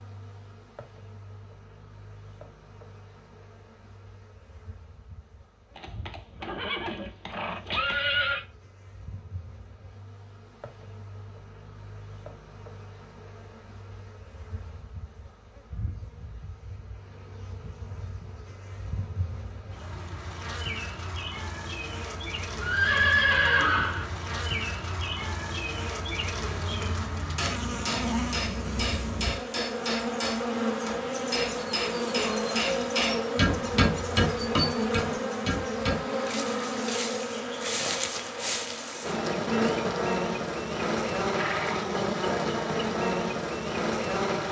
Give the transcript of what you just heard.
(no speech)